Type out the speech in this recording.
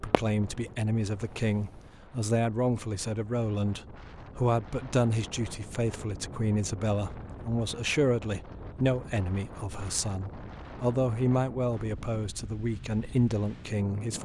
proclaimed to be enemies of the king, as they had wrongfully said of Roland, who had but done his duty faithfully to Queen Isabella, and was assuredly no enemy of her son, although he might well be opposed to the weak and indolent king, his